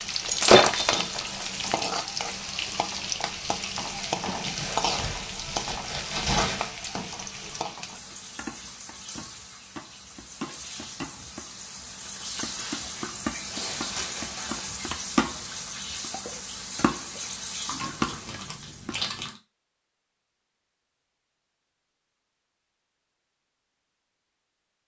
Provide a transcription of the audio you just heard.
(no speech)